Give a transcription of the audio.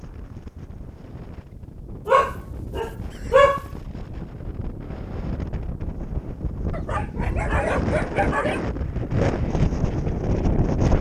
(no speech)